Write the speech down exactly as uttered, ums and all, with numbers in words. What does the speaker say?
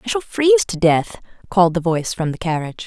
"I shall freeze to death," called the voice from the carriage.